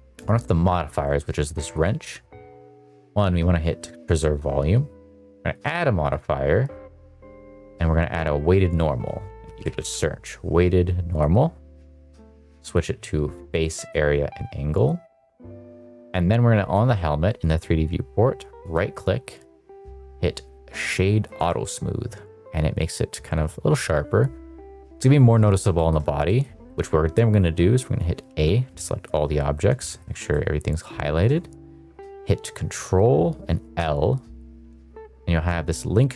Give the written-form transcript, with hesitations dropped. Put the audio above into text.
One of the modifiers, which is this wrench. One, we want to hit to preserve volume. We're going to add a modifier, and we're going to add a weighted normal. You could just search weighted normal, switch it to face, area, and angle. And then we're going to, on the helmet in the 3D viewport, right click, hit shade auto smooth, and it makes it kind of a little sharper. It's going to be more noticeable on the body, which we're going to do is we're going to hit A to select all the objects, make sure everything's highlighted. Hit Control and L, and you'll have this link